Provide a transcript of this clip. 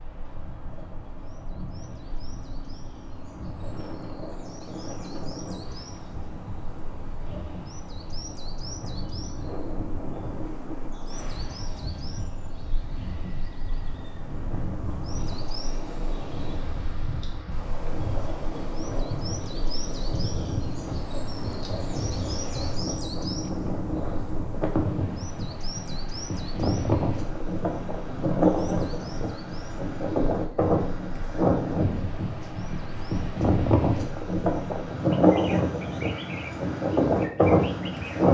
(no speech)